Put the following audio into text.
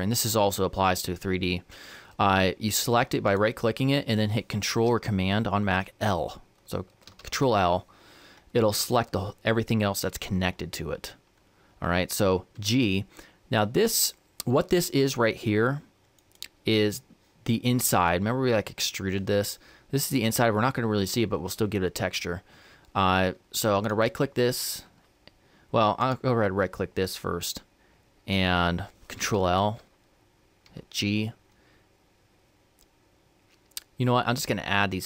and this also applies to 3D. You select it by right-clicking it and then hit Control or Command on Mac L. So Control L, it'll select everything else that's connected to it. All right, so G. Now what this is right here is the inside. Remember we like extruded this? This is the inside. We're not going to really see it, but we'll still give it a texture. So I'm going to right-click this. Well, I'll go ahead and right-click this first. And Control L, hit G. You know what? I'm just going to add these